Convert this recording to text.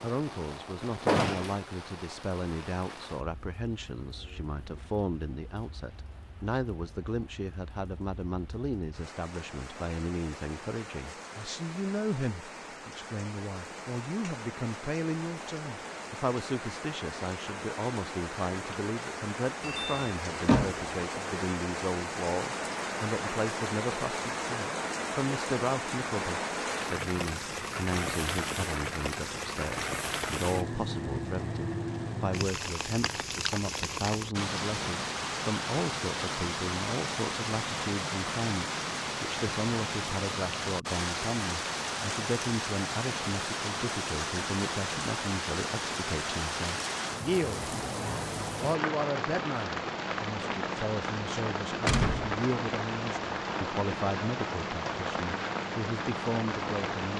Her uncle's was not only likely to dispel any doubts or apprehensions she might have formed in the outset, neither was the glimpse she had had of Madame Mantalini's establishment by any means encouraging. "I see you know him," exclaimed the wife, "or you have become pale in your turn." If I were superstitious, I should be almost inclined to believe that some dreadful crime had been perpetrated within these old walls, and that the place had never prospered since. "From Mr. Ralph Nickleby," said Nina, announcing his errand when he got upstairs, with all possible brevity. If I were to attempt to sum up the thousands of letters, from all sorts of people in all sorts of latitudes and times, which this unlucky paragraph brought down upon me, I should get into an arithmetical difficulty from which I should not easily extricate myself. "Yield! While you are a dead man," the mystic fell from the soldier's hands and yielded on the instant. The qualified medical practitioner, who was deformed, broken, and